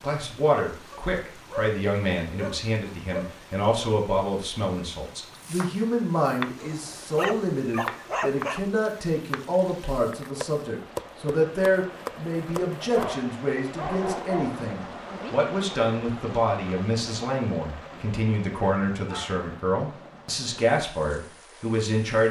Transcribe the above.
"Glass of water, quick!" cried the young man, and it was handed to him, and also a bottle of smelling salts. The human mind is so limited that it cannot take in all the parts of a subject, so that there may be objections raised against anything. "What was done with the body of Mrs. Langmore?" continued the coroner to the servant girl. Mrs. Gaspard, who was in charge